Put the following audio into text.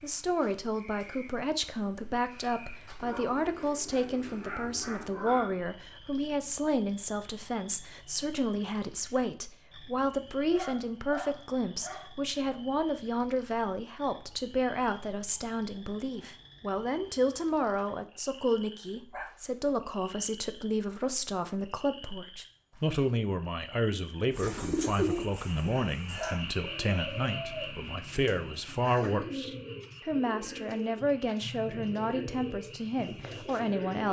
The story told by Cooper Edgecombe, backed up by the articles taken from the person of the warrior whom he had slain in self-defense, certainly had its weight, while the brief and imperfect glimpse which he had won of yonder valley helped to bear out that astounding belief. "Well then, till tomorrow at Sokólniki," said Dólokhov as he took leave of Rostóv in the club porch. Not only were my hours of labour from 5 o'clock in the morning until 10 at night, but my fare was far worse. Her master, and never again showed her naughty tempers to him or anyone else.